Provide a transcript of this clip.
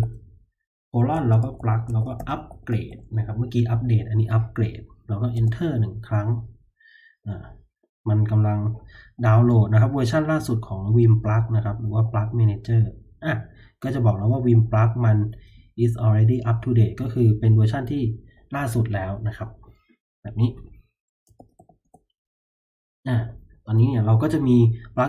colon แล้วก็ plug แล้วก็ upgrade นะครับเมื่อกี้อัปเดตอันนี้ upgrade เราก็ enter 1 ครั้งมันกำลังดาวน์โหลดนะครับเวอร์ชันล่าสุดของ Vim Plug นะครับหรือว่า Plug Manager ก็จะบอกแล้วว่า Vim Plug มัน is already up to date ก็คือเป็นเวอร์ชันที่ล่าสุดแล้วนะครับแบบนี้ตอนนี้เนี่ยเราก็จะมี